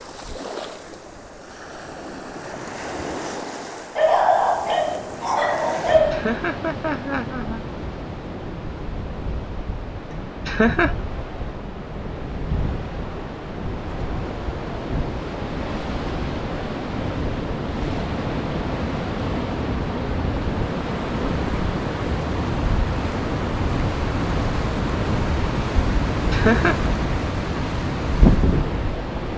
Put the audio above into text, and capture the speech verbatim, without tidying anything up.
Ha ha.